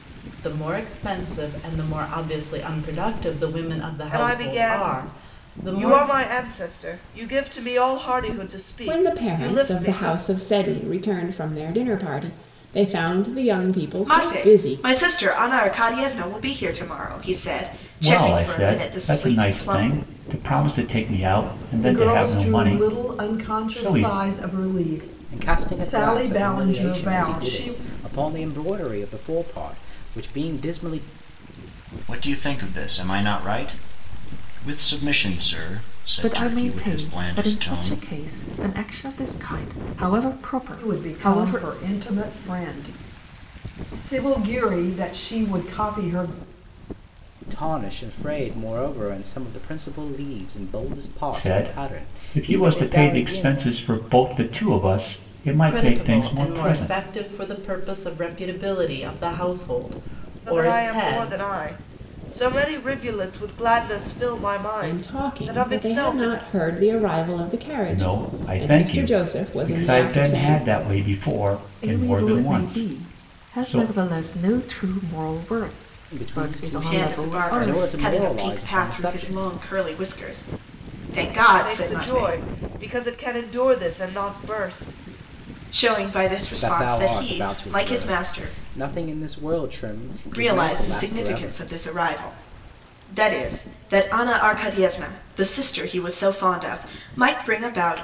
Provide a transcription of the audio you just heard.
the more expensive and the more obviously unproductive the women of the household are, the more... You are my ancestor. You give to me all hardihood to speak. When the parents of the house of Sedley returned from their dinner party, they found the young people so busy. My sister, Anna Arkadievna, will be here tomorrow, he said, checking for a minute the sleepy plum. That's a nice thing, to promise to take me out, and then to have no money. The girls drew little unconscious sighs of relief. And casting a Sally Ballinger vowed upon the embroidery of the forepart, which being dismally... What do you think of this? Am I not right? With submission, sir, said Turkey with his blandest tone. But in such a case, an action of this kind, however proper, would become her intimate friend. Sybil Geary that she would copy her... Tarnish and frayed, moreover, in some of the principal leaves and boldest parts of the pattern. If you was to pay the expenses for both the two of us, it might make things more pleasant. More effective for the purpose of reputability of the household, or its head. More than I. So many rivulets with gladness fill my mind, that of itself... They had not heard the arrival of the carriage. No, I thank you, Joseph was because I've been had that way before, and more than once. Has nevertheless no true moral worth. But is on the level of barber, cutting a peaked path through his long curly whiskers. Thank God, said Nutmeg. Joy, because it can endure this and not burst. Showing by this response that he, like his master, nothing in this world, Trim, realized the significance of this arrival. That is, that Anna Arkadievna, the sister he was so fond of, might bring about